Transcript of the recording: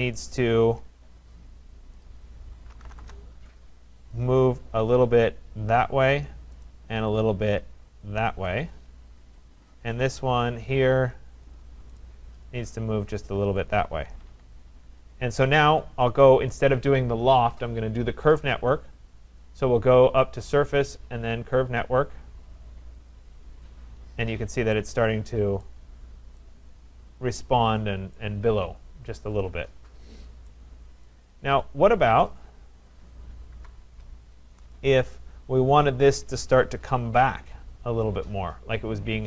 needs to move a little bit that way and a little bit that way. And this one here needs to move just a little bit that way. And so now I'll go, instead of doing the loft, I'm going to do the curve network. So we'll go up to surface and then curve network. And you can see that it's starting to respond and billow just a little bit. Now, what about if we wanted this to start to come back a little bit more, like it was being